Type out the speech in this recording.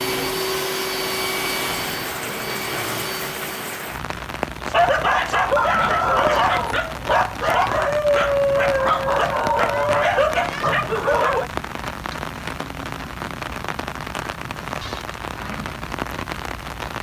(no speech)